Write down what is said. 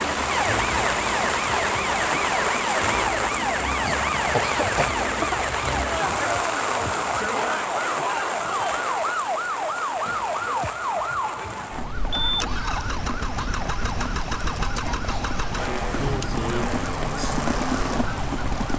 (no speech)